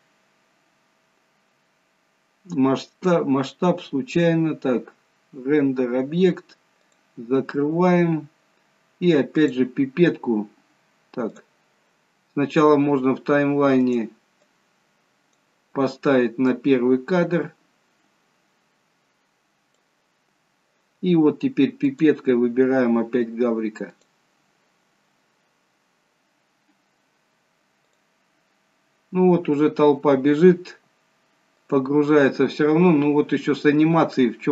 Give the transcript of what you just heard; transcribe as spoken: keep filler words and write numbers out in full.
Масштаб, масштаб случайно. Так, рендер объект. Закрываем. И опять же пипетку. Так, сначала можно в таймлайне поставить на первый кадр. И вот теперь пипеткой выбираем опять Гаврика. Ну вот уже толпа бежит, погружается все равно. Ну вот еще с анимацией в чем